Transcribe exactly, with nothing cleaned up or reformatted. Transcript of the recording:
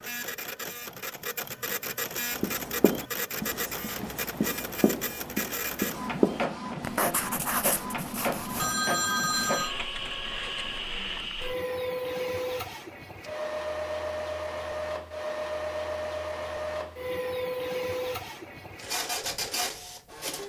(no speech)